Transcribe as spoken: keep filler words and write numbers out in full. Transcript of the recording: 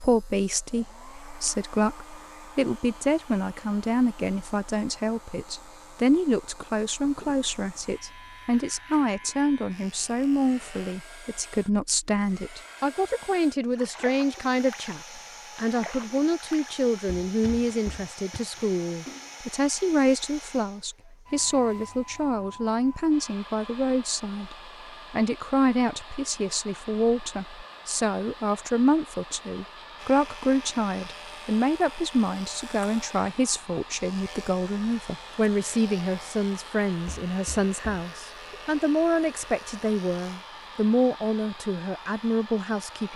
"Poor beastie," said Gluck. "It'll be dead when I come down again if I don't help it." Then he looked closer and closer at it, and its eye turned on him so mournfully that he could not stand it. "I got acquainted with a strange kind of chap, and I put one or two children in whom he is interested to school." But as he raised the flask, he saw a little child lying panting by the roadside, and it cried out piteously for water. So, after a month or two, Gluck grew tired and made up his mind to go and try his fortune with the Golden River. When receiving her son's friends in her son's house, and the more unexpected they were, the more honour to her admirable housekeeping